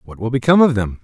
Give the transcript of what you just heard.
What will become of them?